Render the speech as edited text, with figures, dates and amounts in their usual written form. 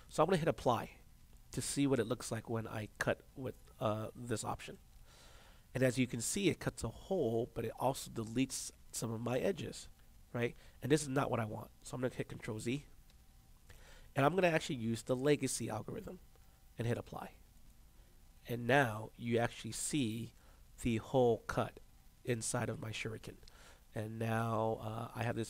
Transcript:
So I'm going to hit apply to see what it looks like when I cut with this option. And as you can see, it cuts a hole, but it also deletes some of my edges, right? And this is not what I want. So I'm going to hit Control Z. And I'm going to actually use the legacy algorithm and hit apply. And now you actually see the hole cut inside of my shuriken. And now I have this